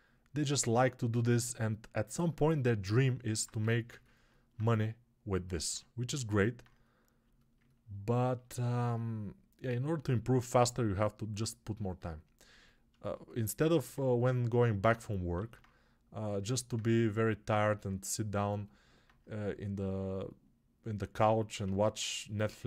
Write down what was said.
They just like to do this, and at some point their dream is to make money with this, which is great. But yeah, in order to improve faster, you have to just put more time. Instead of when going back from work, just to be very tired and sit down in the couch and watch Netflix